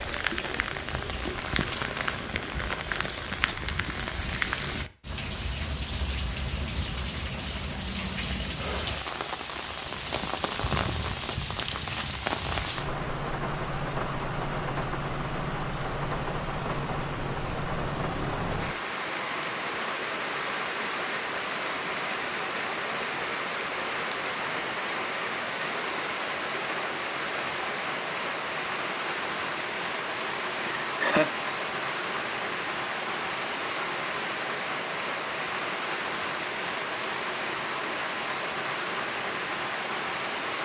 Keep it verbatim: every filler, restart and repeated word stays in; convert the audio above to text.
(no speech)